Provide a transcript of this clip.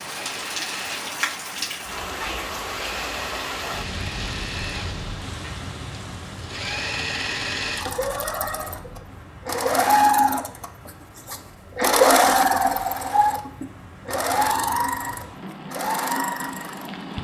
(no speech)